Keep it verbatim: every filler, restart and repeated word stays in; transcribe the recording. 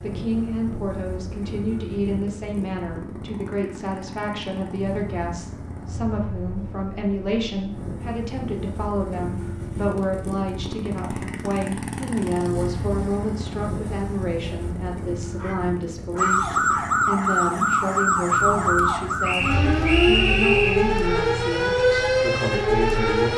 The king and Porthos continued to eat in the same manner, to the great satisfaction of the other guests, some of whom, from emulation, had attempted to follow them, but were obliged to give up halfway. Henrietta was for a moment struck with admiration at this sublime disbelief, and then, shrugging her shoulders, she said, "You do not believe me, I see."